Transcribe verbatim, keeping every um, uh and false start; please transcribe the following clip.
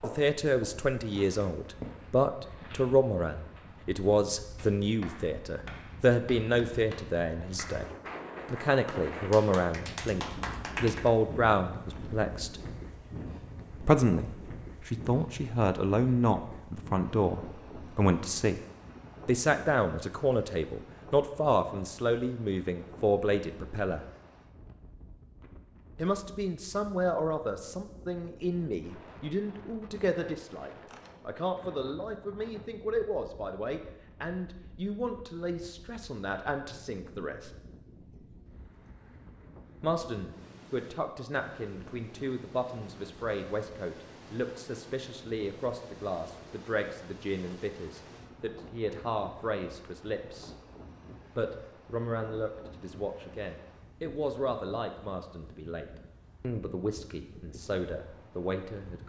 The theatre was twenty years old, but to Romoran it was the new theatre. There had been no theatre there in his day. Mechanically, Romoran blinked, but his bold brow was perplexed. Presently, she thought she heard a low knock at the front door, and went to see. They sat down at a corner table, not far from the slowly moving four-bladed propeller. There must have been somewhere or other something in me you didn't altogether dislike. I can't for the life of me think what it was, by the way, and you want to lay stress on that and to sink the rest. Marston, who had tucked his napkin between two of the buttons of his frayed waistcoat, looked suspiciously across the glass with the dregs of the gin and bitters that he had half raised to his lips. But Romoran looked at his watch again. It was rather like Marston to be late. But the whiskey and soda the waiter had